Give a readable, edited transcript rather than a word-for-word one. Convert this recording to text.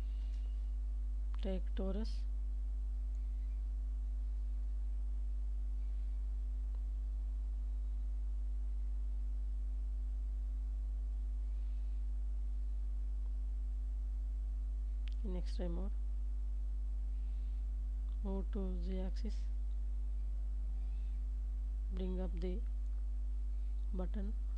take torus, in X-ray mode, move to Z-axis, bring up the button